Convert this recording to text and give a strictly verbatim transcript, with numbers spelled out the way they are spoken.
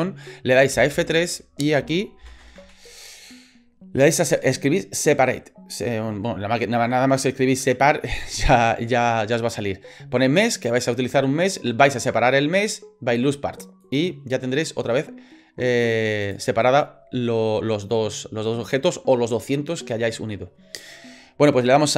le dais a F tres y aquí le dais a escribir separate. Se, bueno, nada más escribís separ ya, ya, ya os va a salir. Poned mes, que vais a utilizar un mes, vais a separar el mes by loose parts y ya tendréis otra vez eh, separada lo, los, dos, los dos objetos o los doscientos que hayáis unido. Bueno, pues le damos